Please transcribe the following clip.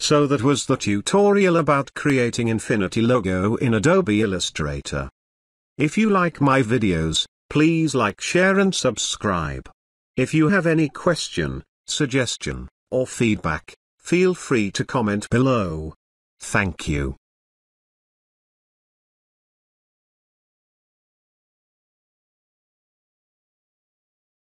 So that was the tutorial about creating Infinity logo in Adobe Illustrator. If you like my videos, please like, share and subscribe. If you have any question, suggestion, or feedback, feel free to comment below. Thank you.